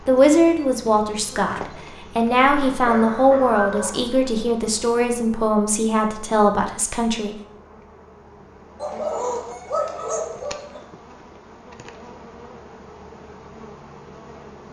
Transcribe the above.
The wizard was Walter Scott, and now he found the whole world as eager to hear the stories and poems he had to tell about his country.